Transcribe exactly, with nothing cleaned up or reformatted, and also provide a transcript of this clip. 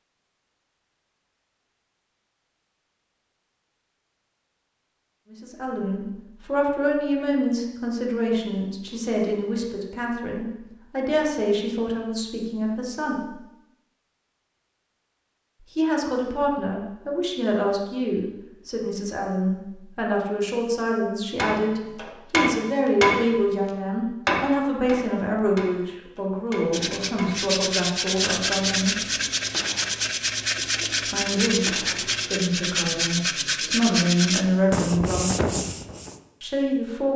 Missus Allen, for after only a moment's consideration she said in a whisper to Catherine, "I daresay she thought I was speaking of her son." "He has got a partner. I wish he had asked you," said Missus Allen; and after a short silence she added, "He is a very agreeable young man. I'll have a basin of arrowroot, or gruel, or some strop of that sort, up from him." "I will," said Mister Carlyle, smothering an irreverent blush. "Show you the four